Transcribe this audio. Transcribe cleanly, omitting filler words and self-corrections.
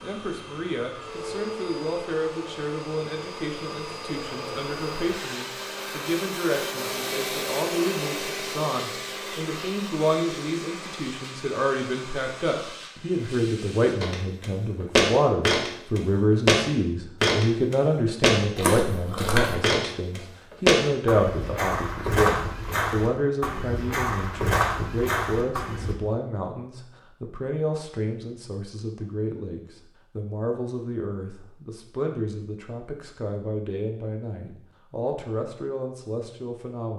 Empress Maria, concerned for the welfare of the charitable and educational institutions under her patronage, had given directions that all needed meat to Hassan, and the things belonging to these institutions had already been packed up. He had heard that the white man had come to look for water, for rivers and seas, but he could not understand that the white man could want with such things. He had no doubt that the Hobbit was right. The wonders of primeval nature, the great forests and sublime mountains, the perennial streams and sources of the great lakes, the marvels of the earth, the splendors of the tropic sky by day and by night, all terrestrial and celestial phenomena